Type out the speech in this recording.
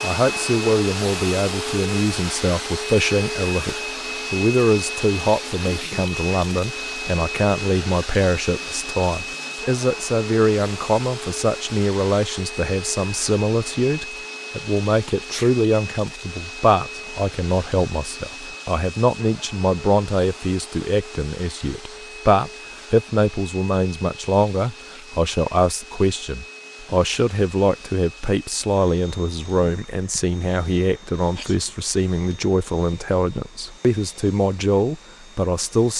I hope Sir William will be able to amuse himself with fishing a little. The weather is too hot for me to come to London, and I can't leave my parish at this time. Is it so very uncommon for such near relations to have some similitude? It will make it truly uncomfortable, but I cannot help myself. I have not mentioned my Bronte affairs to Acton as yet, but if Naples remains much longer, I shall ask the question. I should have liked to have peeped slyly into his room and seen how he acted on first receiving the joyful intelligence. Letters to my Jewel, but I still